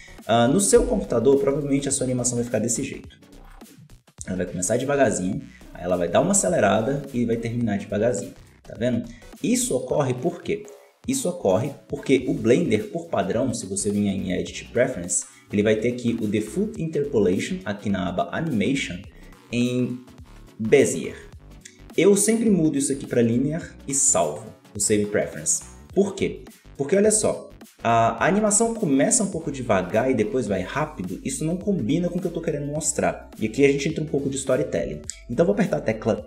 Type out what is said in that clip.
No seu computador, provavelmente a sua animação vai ficar desse jeito. Ela vai começar devagarzinho, aí ela vai dar uma acelerada e vai terminar devagarzinho, tá vendo? Isso ocorre por quê? Isso ocorre porque o Blender, por padrão, se você vir em Edit Preference, ele vai ter aqui o Default Interpolation, aqui na aba Animation, em Bezier. Eu sempre mudo isso aqui para Linear e salvo o Save Preference. Por quê? Porque olha só, a animação começa um pouco devagar e depois vai rápido, isso não combina com o que eu estou querendo mostrar. E aqui a gente entra um pouco de storytelling. Então vou apertar a tecla